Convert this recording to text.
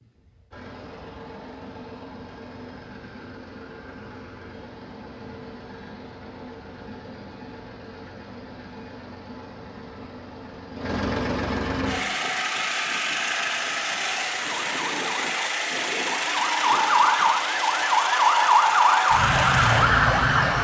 (no speech)